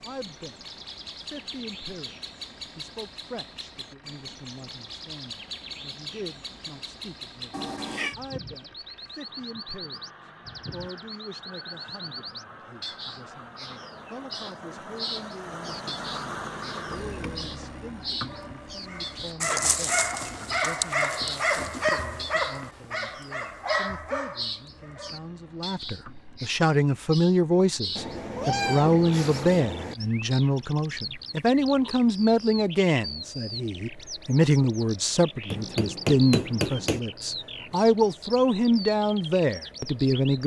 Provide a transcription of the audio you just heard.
I bet 50 Imperials. He spoke French, but the Englishman might understand it, but he did not speak it really. I bet 50 Imperials. Or do you wish to make it 100 now? He does not know. Dólokhov was holding the Englishman's hand. They were instinctively feeling the terms of the bet, breaking his From the third round came sounds of laughter, the shouting of familiar voices, the growling of a bear, and general commotion. "If anyone comes meddling again," said he, emitting the words separately through his thin, compressed lips, "I will throw him down there." To be of any good